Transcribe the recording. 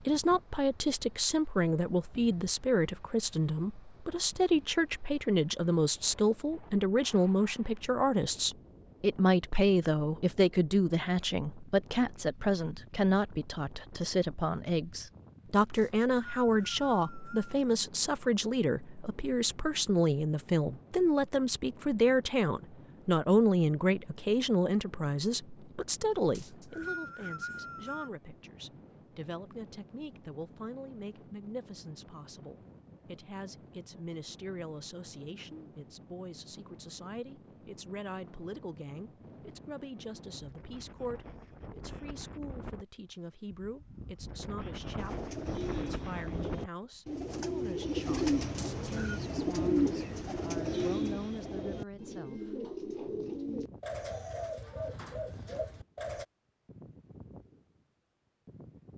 It is not pietistic simpering that will feed the spirit of Christendom, but a steady church patronage of the most skillful and original motion picture artists. It might pay, though, if they could do the hatching, but cats at present cannot be taught to sit upon eggs. Dr. Anna Howard Shaw, the famous suffrage leader, appears personally in the film. Then let them speak for their town, not only in great occasional enterprises, but steadily in little fancies, genre pictures, developing a technique that will finally make magnificence possible. It has its ministerial association, its boys' secret society, its red-eyed political gang, its grubby justice of the peace court, its free school for the teaching of Hebrew, its snobbish chapel, its fire engine house, its owner's shop. These swans are as well known as the river itself.